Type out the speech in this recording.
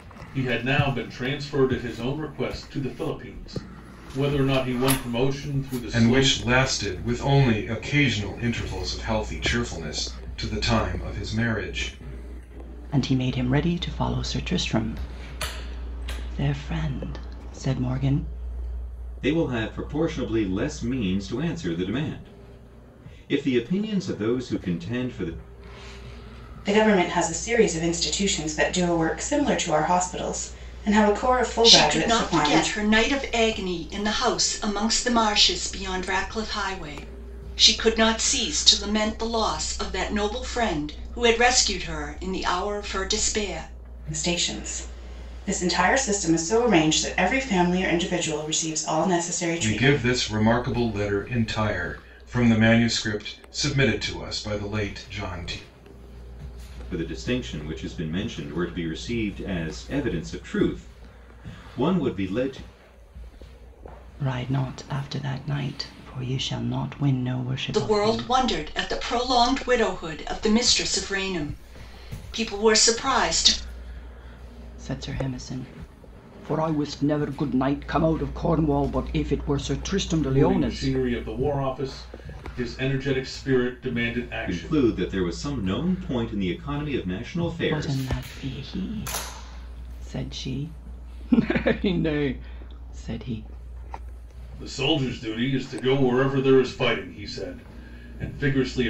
He had now been transferred at his own request to the Philippines. Whether or not he won promotion through the and which lasted with only occasional intervals of healthy cheerfulness to the time of his marriage. And he made him ready to follow Sir Tristram. Their friend, said Morgan. They will have proportionably less means to answer the demand. If the opinions of those who contend for the government has a series of institutions that do a work similar to our hospitals, and have a corps of full graduates. She could not forget her night of agony in the house amongst the marshes beyond Ratcliffe Highway. She could not cease to lament the loss of that noble friend who had rescued her in the hour of her despair. The stations. This entire system is so arranged that every family or individual receives all necessary treatment. We give this remarkable letter entire from the manuscript submitted to us by the late John T. For the distinction which has been mentioned were to be received as evidence of truth, one would be led to ride not after that night, for you shall not win no worship. The world wondered at the prolonged widowhood of the mistress of Raynham. People were surprised, said Sir Hemison. For I wist never good knight come out of Cornwall but if it were Sir Tristram de Liones. The machinery of the War Office, his energetic spirit demanded action. Conclude that there was some known point in the economy of national affairs. Wasn't that be he? Said she. Nay, nay, said he. The soldier's duty is to go wherever there is fighting, he said, and vigorously